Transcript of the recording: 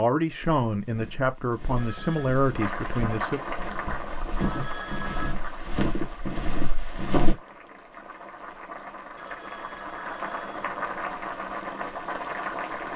already shown in the chapter upon the similarities between the